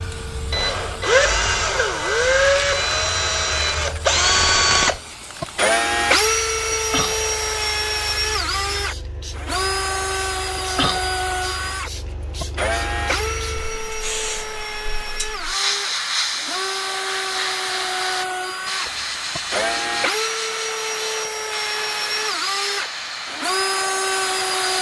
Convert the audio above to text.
(no speech)